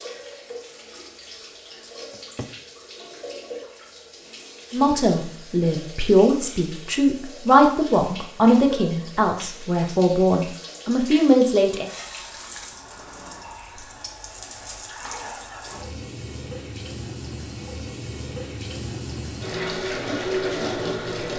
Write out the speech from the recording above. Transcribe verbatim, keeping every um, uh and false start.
Motto: live pure, speak true, right the wrong, honour the king, else wherefore born. I'm a few minutes late.